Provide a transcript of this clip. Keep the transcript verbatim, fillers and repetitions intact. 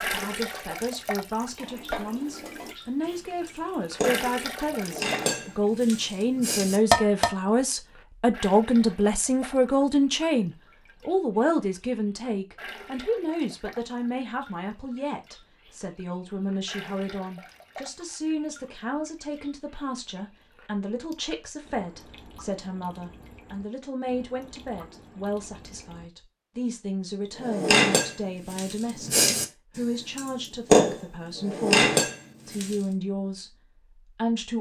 bag of feathers for a basket of plums, a nosegay of flowers for a bag of feathers, a golden chain for a nosegay of flowers, a dog and a blessing for a golden chain. All the world is give and take, and who knows but that I may have my apple yet, said the old woman as she hurried on. Just as soon as the cows are taken to the pasture and the little chicks are fed, said her mother, and the little maid went to bed, well satisfied. These things are returned next day by a domestic, who is charged to thank the person for it, to you and yours, and to